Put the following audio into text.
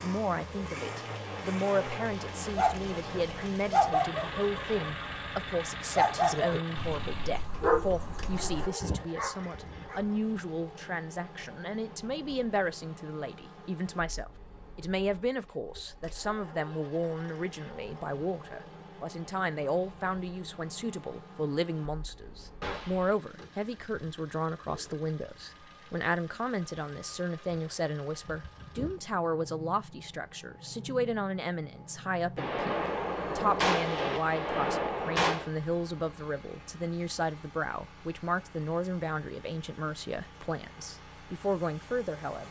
The more I think of it, the more apparent it seems to me that he had premeditated the whole thing, of course except his own horrible death. For, you see, this is to be a somewhat unusual transaction, and it may be embarrassing to the lady, even to myself. It may have been, of course, that some of them were worn originally by water, but in time they all found a use when suitable for living monsters. Moreover, heavy curtains were drawn across the windows. When Adam commented on this, Sir Nathaniel said in a whisper, "Doom Tower was a lofty structure, situated on an eminence high up in the peak. The top commanded a wide prospect, ranging from the hills above the Ribble to the near side of the Brow, which marked the northern boundary of ancient Mercia. Plans." Before going further, however,